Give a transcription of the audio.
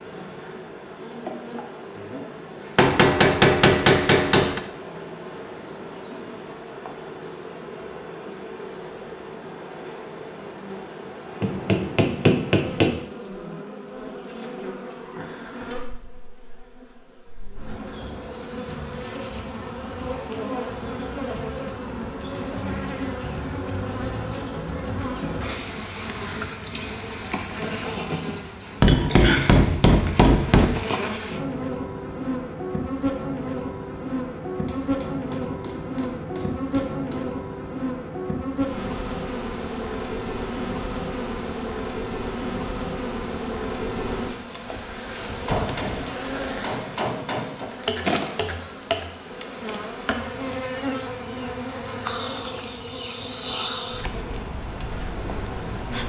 (no speech)